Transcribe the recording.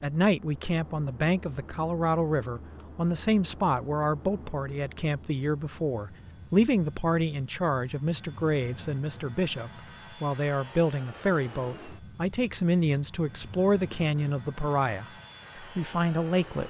At night, we camp on the bank of the Colorado River on the same spot where our boat party had camped the year before, leaving the party in charge of Mr. Graves and Mr. Bishop while they are building a ferry boat. I take some Indians to explore the canyon of the Paria. We find a lakelet